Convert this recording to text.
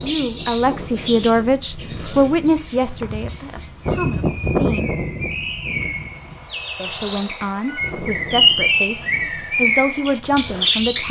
You, Alexey Fyodorovitch, were witness yesterday of that abominable scene," Yasha went on with desperate haste, as though he were jumping from the